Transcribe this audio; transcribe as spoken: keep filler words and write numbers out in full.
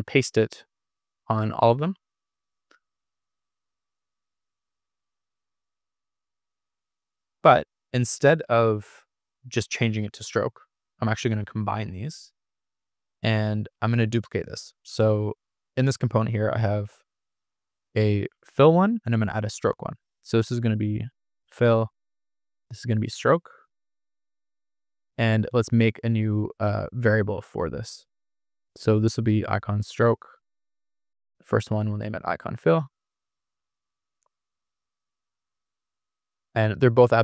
paste it on all of them. But instead of just changing it to stroke, I'm actually going to combine these and I'm going to duplicate this. So in this component here, I have a fill one and I'm going to add a stroke one. So this is going to be fill. This is going to be stroke. And let's make a new uh, variable for this. So this will be icon stroke. The first one, we'll name it icon fill. And they're both